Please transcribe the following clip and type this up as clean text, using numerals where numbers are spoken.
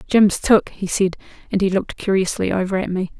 "Jim's took," he said, and he looked curiously over at me.